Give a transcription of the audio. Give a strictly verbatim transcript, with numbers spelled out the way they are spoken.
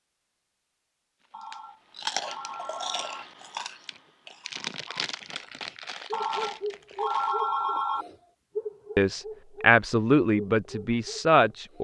Yes, absolutely, but to be such